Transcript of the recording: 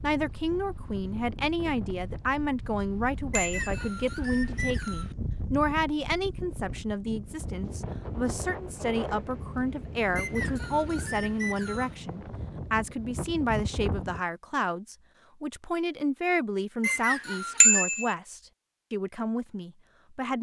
Neither king nor queen had any idea that I meant going right away if I could get the wind to take me, nor had he any conception of the existence of a certain steady upper current of air which was always setting in one direction, as could be seen by the shape of the higher clouds, which pointed invariably from southeast to northwest. She would come with me, but had